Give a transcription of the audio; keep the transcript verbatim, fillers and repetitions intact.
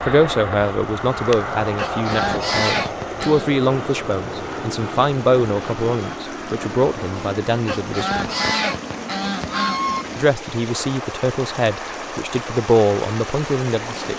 Fragoso, however, was not above adding a few natural perils, two or three long fish bones, and some fine bone or copper ornaments, which were brought him by the dandies of the district. Dressed that he received the turtle's head, which did for the ball on the point end of the stick,